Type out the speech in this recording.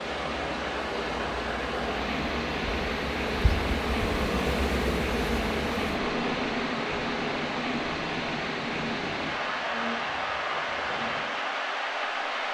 (no speech)